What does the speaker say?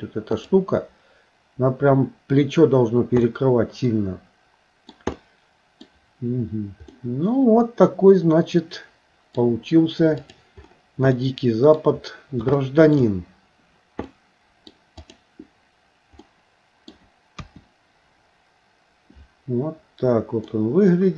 вот эта штука, она прям плечо должно перекрывать сильно. Ну вот такой, значит, получился на Дикий Запад гражданин. Вот так вот он выглядит.